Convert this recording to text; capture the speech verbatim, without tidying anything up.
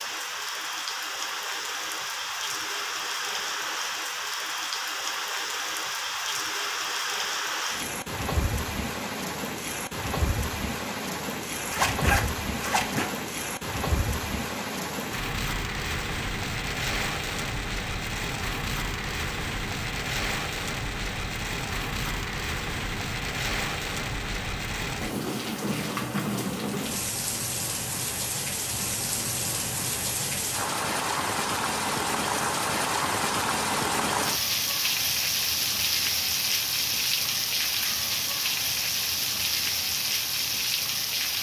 (no speech)